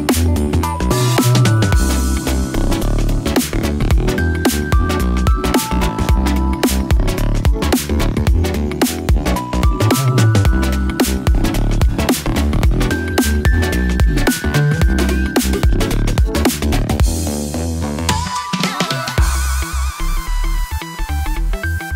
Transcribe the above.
(no speech)